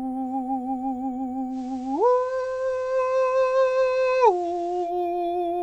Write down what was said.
(no speech)